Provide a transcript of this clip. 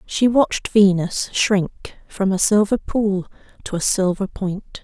She watched Venus shrink from a silver pool to a silver point.